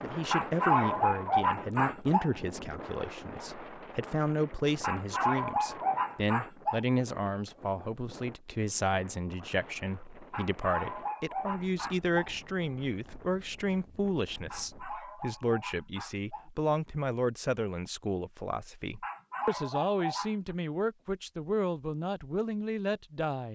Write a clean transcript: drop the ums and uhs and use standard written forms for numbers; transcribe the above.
that he should ever meet her again had not entered his calculations, had found no place in his dreams. Then, letting his arms fall hopelessly to his sides in dejection, he departed. It argues either extreme youth or extreme foolishness. His lordship, you see, belonged to my Lord Sutherland's school of philosophy. This has always seemed to me work which the world will not willingly let die.